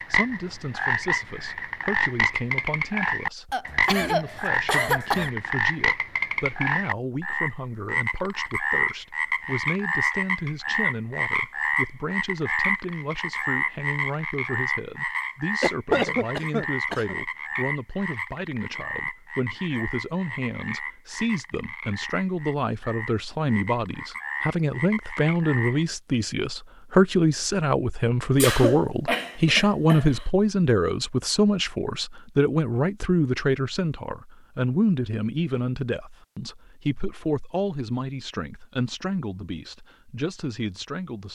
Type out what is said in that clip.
Some distance from Sisyphus, Hercules came upon Tantalus, who in the flesh had been king of Phrygia, but who now, weak from hunger and parched with thirst, was made to stand to his chin in water, with branches of tempting luscious fruit hanging ripe over his head. These serpents, gliding into his cradle, were on the point of biting the child, when he, with his own hands, seized them and strangled the life out of their slimy bodies. Having at length found and released Theseus, Hercules set out with him for the upper world. He shot one of his poisoned arrows with so much force that it went right through the traitor Centaur, and wounded him even unto death. He put forth all his mighty strength, and strangled the beast, just as he had strangled the